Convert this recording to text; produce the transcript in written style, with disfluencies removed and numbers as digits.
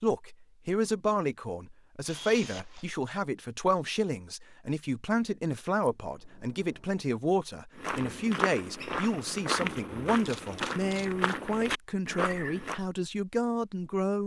Look, here is a barleycorn. As a favour, you shall have it for 12 shillings, and if you plant it in a flower pot and give it plenty of water, in a few days you will see something wonderful. Mary, quite contrary, how does your garden grow?